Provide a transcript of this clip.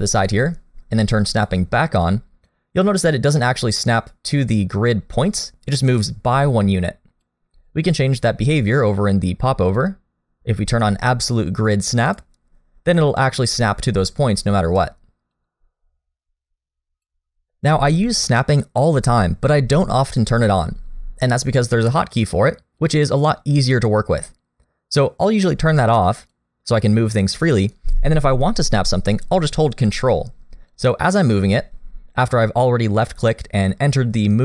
the side here, and then turn snapping back on, you'll notice that it doesn't actually snap to the grid points, it just moves by 1 unit. We can change that behavior over in the popover. If we turn on absolute grid snap, then it'll actually snap to those points no matter what. Now I use snapping all the time, but I don't often turn it on. And that's because there's a hotkey for it, which is a lot easier to work with. So I'll usually turn that off so I can move things freely. And then if I want to snap something, I'll just hold Control. So as I'm moving it, after I've already left clicked and entered the move